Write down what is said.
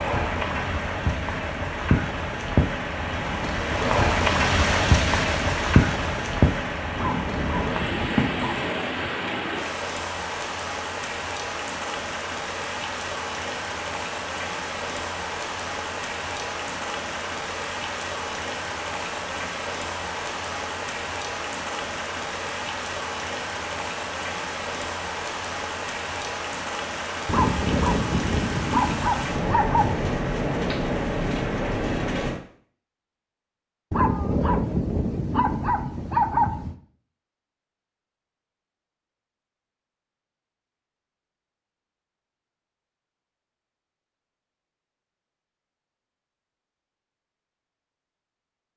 (no speech)